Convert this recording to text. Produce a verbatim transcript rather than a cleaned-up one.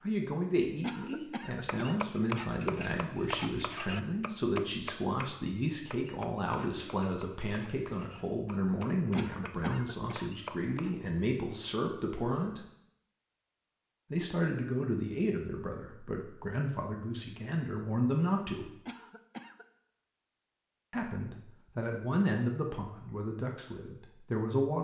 "Are you going to eat me?" asked Alice from inside the bag, where she was trembling so that she squashed the yeast cake all out as flat as a pancake on a cold winter morning when you have brown sausage gravy and maple syrup to pour on it. They started to go to the aid of their brother, but Grandfather Goosey Gander warned them not to. It happened that at one end of the pond where the ducks lived there was a water